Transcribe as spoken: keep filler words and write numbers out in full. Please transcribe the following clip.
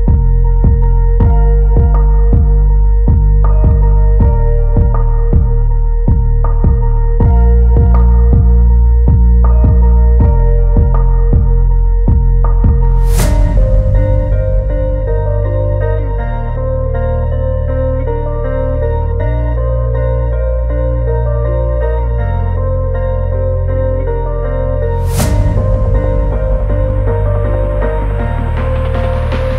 (no speech)